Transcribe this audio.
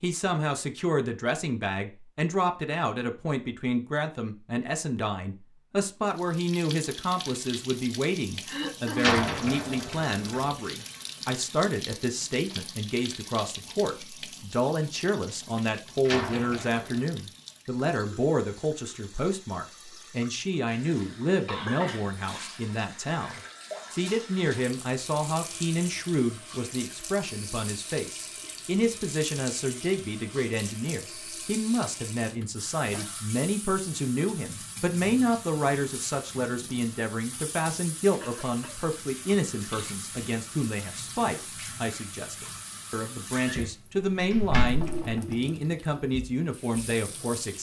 He somehow secured the dressing bag and dropped it out at a point between Grantham and Essendine, a spot where he knew his accomplices would be waiting, a very neatly planned robbery. I started at this statement and gazed across the court, dull and cheerless on that cold winter's afternoon. The letter bore the Colchester postmark, and she, I knew, lived at Melbourne House in that town. Seated near him, I saw how keen and shrewd was the expression upon his face. In his position as Sir Digby, the great engineer, he must have met in society many persons who knew him, but may not the writers of such letters be endeavoring to fasten guilt upon perfectly innocent persons against whom they have spite, I suggested. Of the branches to the main line, and being in the company's uniform, they of course